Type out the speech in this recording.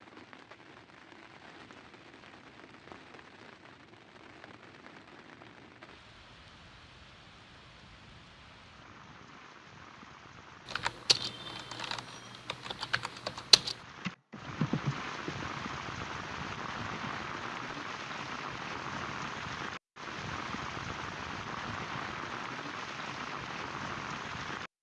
(no speech)